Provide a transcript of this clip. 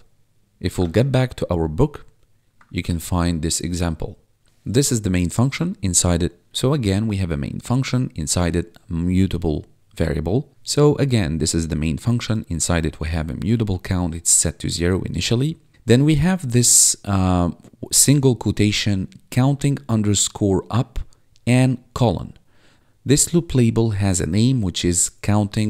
If we'll get back to our book, you can find this example. This is the main function inside it. So again, we have a main function inside it, mutable variable. So again, this is the main function. Inside it, we have a mutable count. It's set to 0 initially. Then we have this single quotation counting underscore up and colon. This loop label has a name which is counting